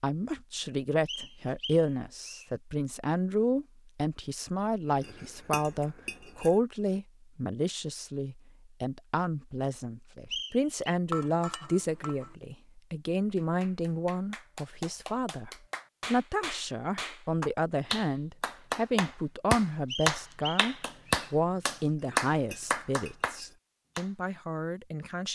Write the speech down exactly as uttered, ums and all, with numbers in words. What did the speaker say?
I much regret her illness, said Prince Andrew, and he smiled like his father, coldly, maliciously, and unpleasantly. Prince Andrew laughed disagreeably, again reminding one of his father. Natasha, on the other hand, having put on her best gown, was in the highest spirits. By heart and conscience,